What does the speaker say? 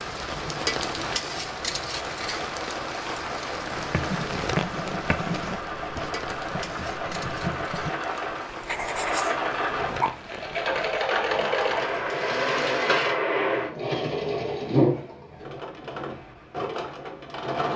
(no speech)